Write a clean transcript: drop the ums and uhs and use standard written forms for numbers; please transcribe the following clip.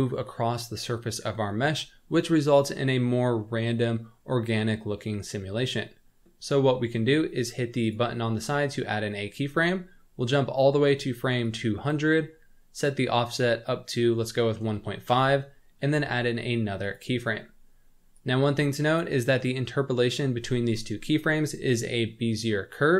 move across the surface of our mesh, which results in a more random, organic looking simulation. So what we can do is hit the button on the side to add an A keyframe. We'll jump all the way to frame 200, set the offset up to, let's go with 1.5, and then add in another keyframe. Now, one thing to note is that the interpolation between these two keyframes is a Bezier curve.